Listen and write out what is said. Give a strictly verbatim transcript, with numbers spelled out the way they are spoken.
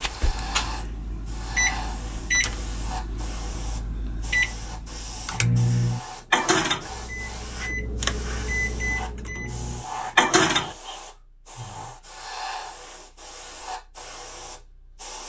(no speech)